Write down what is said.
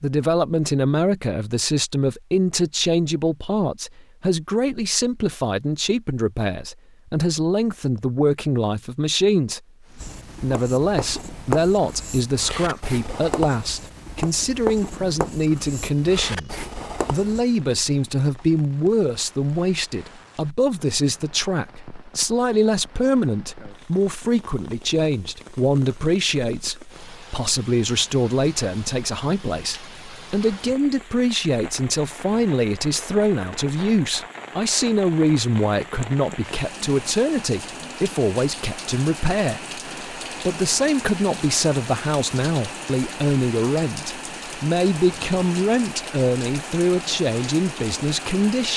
The development in America of the system of interchangeable parts has greatly simplified and cheapened repairs and has lengthened the working life of machines. Nevertheless, their lot is the scrap heap at last. Considering present needs and conditions, the labour seems to have been worse than wasted. Above this is the track, slightly less permanent, more frequently changed. One depreciates, possibly is restored later and takes a high place, and again depreciates until finally it is thrown out of use. I see no reason why it could not be kept to eternity, if always kept in repair. But the same could not be said of the house now, earning a rent, may become rent earning through a change in business conditions.